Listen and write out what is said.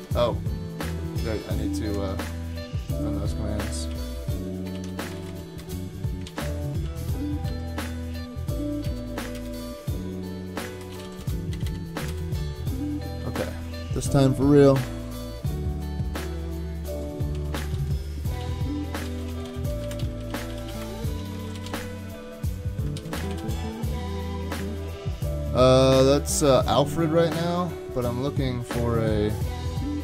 Oh, I need to run those commands. Okay, this time for real. That's Alfred right now, but I'm looking for a